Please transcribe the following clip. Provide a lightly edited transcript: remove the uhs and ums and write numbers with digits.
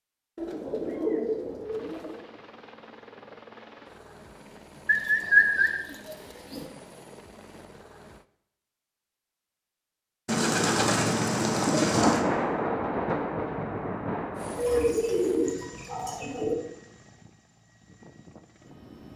(no speech)